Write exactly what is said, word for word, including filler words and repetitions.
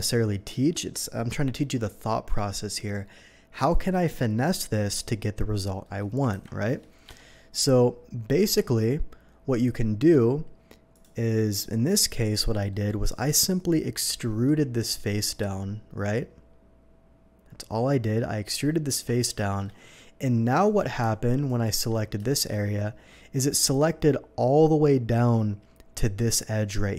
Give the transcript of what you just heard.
necessarily teach. It's I'm trying to teach you the thought process here. How can I finesse this to get the result I want, right? So basically what you can do is, in this case, what I did was I simply extruded this face down, right? That's all I did. I extruded this face down. And now what happened when I selected this area is it selected all the way down to this edge right